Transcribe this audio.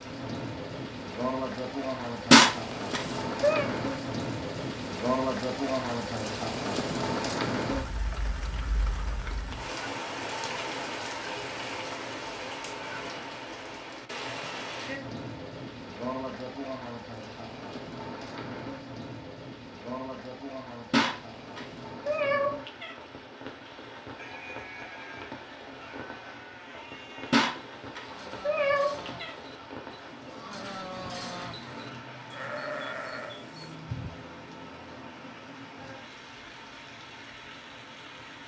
(no speech)